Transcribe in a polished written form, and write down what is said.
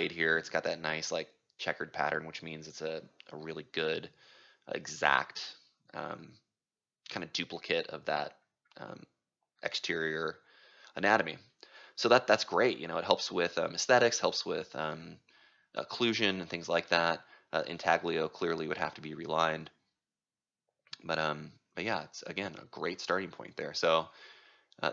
here. It's got that nice like checkered pattern, which means it's a really good exact kind of duplicate of that exterior anatomy. So that's great. You know, it helps with aesthetics, helps with occlusion and things like that. Intaglio clearly would have to be relined, but yeah, it's again a great starting point there. So